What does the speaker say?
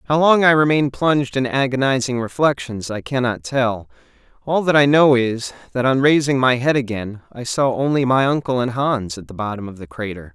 How long I remained plunged in agonizing reflections, I cannot tell. All that I know is that on raising my head again, I saw only my uncle and Hans at the bottom of the crater.